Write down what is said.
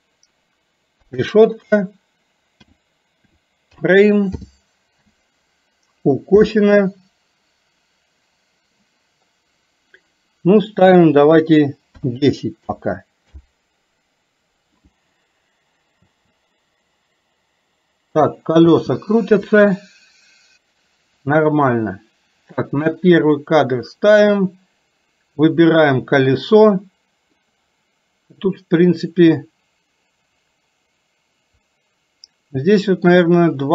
решетка, фрейм, укосина. Ну, ставим, давайте 10 пока. Так, колеса крутятся. Нормально. Так, на первый кадр ставим. Выбираем колесо. Тут, в принципе, здесь вот, наверное, 2